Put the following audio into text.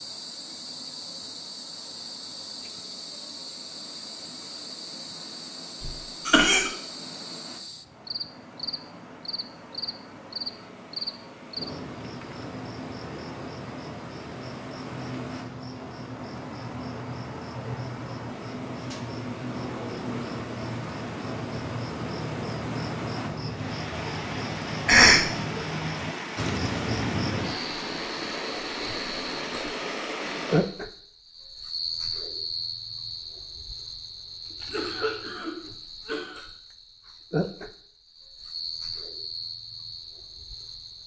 (no speech)